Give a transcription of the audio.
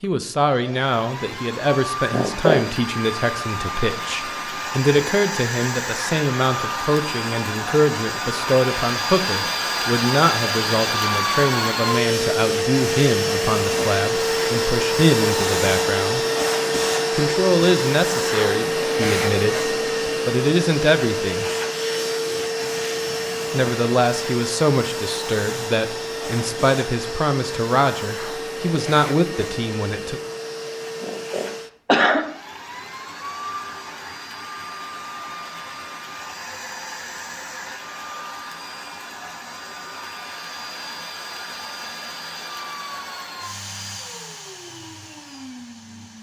He was sorry now that he had ever spent his time teaching the Texan to pitch, and it occurred to him that the same amount of coaching and encouragement bestowed upon Hooker would not have resulted in the training of a man to outdo him upon the slab and push him into the background. Control is necessary, he admitted, but it isn't everything. Nevertheless, he was so much disturbed that, in spite of his promise to Roger, he was not with the team when it took.